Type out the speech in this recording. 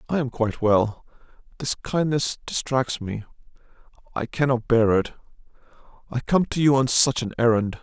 I am quite well. This kindness distracts me. I cannot bear it. I come to you on such an errand.